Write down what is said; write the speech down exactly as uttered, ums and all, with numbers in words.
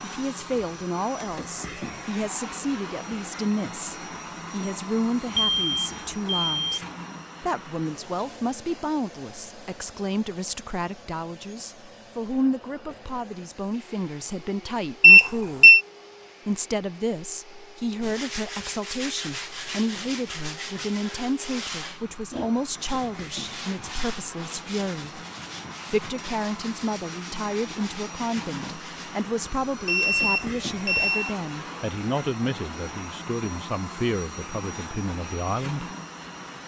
If he has failed in all else, he has succeeded at least in this. He has ruined the happiness of two lives." "That woman's wealth must be boundless," exclaimed aristocratic dowagers, for whom the grip of Poverty's bony fingers had been tight and cruel. Instead of this, he heard of her exaltation, and he hated her with an intense hatred which was almost childish in its purposeless fury. Victor Carrington's mother retired into a convent, and was probably as happy as she had ever been. Had he not admitted that he stood in some fear of the public opinion of the island?